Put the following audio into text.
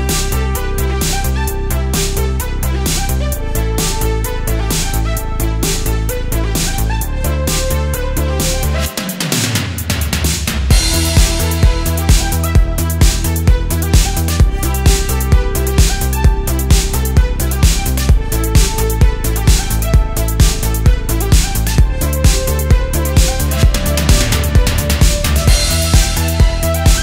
(no speech)